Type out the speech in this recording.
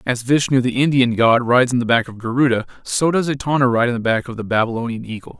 As Vishnu, the Indian god, rides on the back of Garuda, so does Etana ride on the back of the Babylonian eagle.